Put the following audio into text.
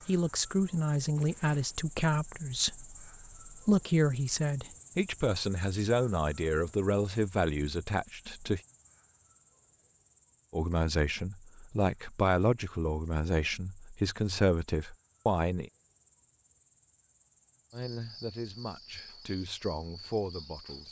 He looked scrutinizingly at his two captors. "Look here," he said. Each person has his own idea of the relative values attached to organization. Like biological organization is conservative. Wine that is much too strong for the bottles.